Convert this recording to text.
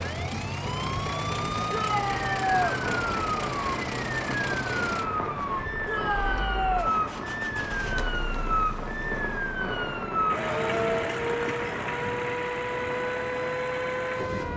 (no speech)